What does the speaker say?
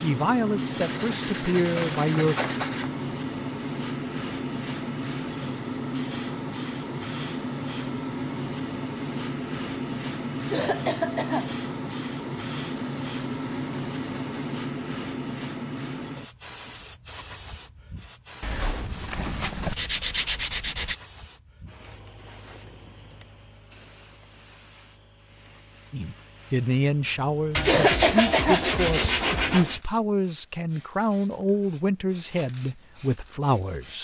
The violets that first appear by your Gnean showers of sweet discourse, whose powers can crown old winter's head with flowers.